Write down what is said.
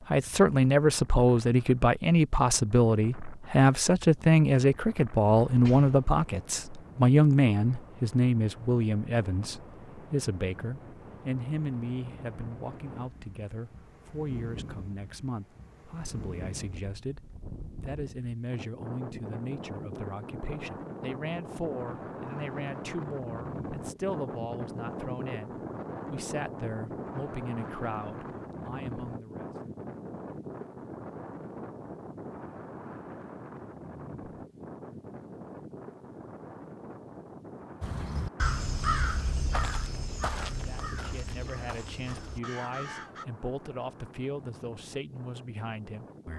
I had certainly never supposed that he could by any possibility have such a thing as a cricket ball in one of the pockets. My young man, his name is William Evans, is a baker, and him and me have been walking out together 4 years come next month. Possibly, I suggested. That is in a measure owing to the nature of their occupation. They ran 4, and then they ran 2 more, and still the ball was not thrown in. We sat there, moping in a crowd, I among the rest. That which he had never had a chance to utilize, and bolted off the field as though Satan was behind him.